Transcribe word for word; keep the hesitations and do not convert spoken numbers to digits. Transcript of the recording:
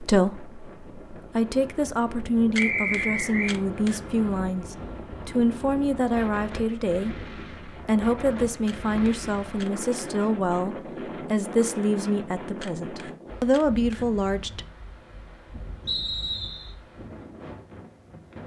Still, I take this opportunity of addressing you with these few lines to inform you that I arrived here today, and hope that this may find yourself and Missus Still well, as this leaves me at the present. Although a beautiful large